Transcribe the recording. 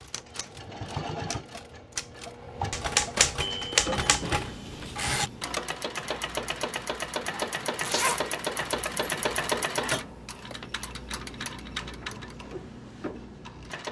(no speech)